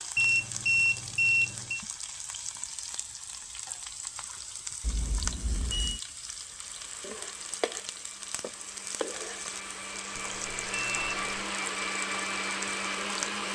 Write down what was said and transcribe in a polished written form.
(no speech)